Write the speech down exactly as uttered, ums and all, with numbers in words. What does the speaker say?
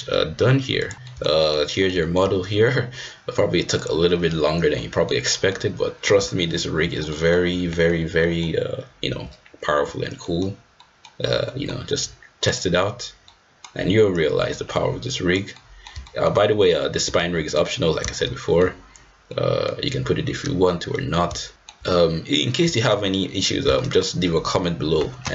uh, done here. Uh, here's your model here. It probably took a little bit longer than you probably expected, but trust me, this rig is very, very, very, uh, you know, powerful and cool. Uh, you know, just test it out, and you'll realize the power of this rig. Uh, by the way, uh, this spine rig is optional, like I said before. Uh, you can put it if you want to or not. Um, in case you have any issues, um, just leave a comment below.